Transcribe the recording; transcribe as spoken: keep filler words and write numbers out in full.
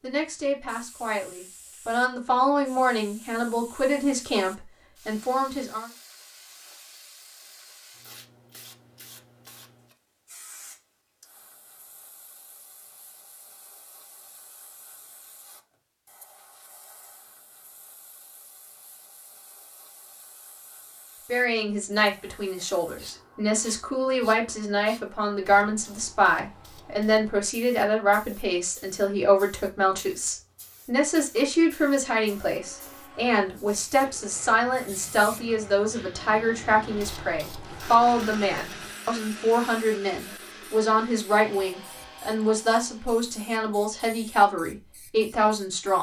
The next day passed quietly, but on the following morning Hannibal quitted his camp and formed his army. burying his knife between his shoulders. Nessus coolly wiped his knife upon the garments of the spy, and then proceeded at a rapid pace until he overtook Malchus. Nessus issued from his hiding place, and, with steps as silent and stealthy as those of a tiger tracking his prey, followed the man, one thousand four hundred men, was on his right wing, and was thus opposed to Hannibal's heavy cavalry, eight thousand strong.